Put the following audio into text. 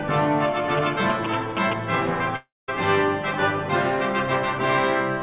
(no speech)